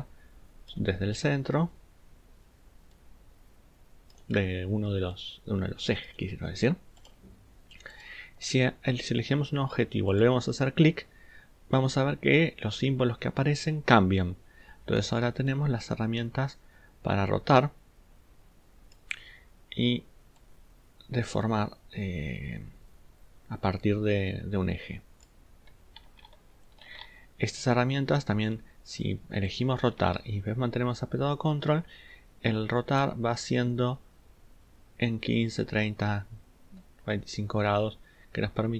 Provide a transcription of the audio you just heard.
desde el centro de uno de los ejes, quisiera decir. Si elegimos un objeto y volvemos a hacer clic, vamos a ver que los símbolos que aparecen cambian. Entonces ahora tenemos las herramientas para rotar y deformar a partir de un eje. Estas herramientas también, si elegimos rotar y después mantenemos apretado control, el rotar va haciendo en 15, 30, 45 grados, que nos permite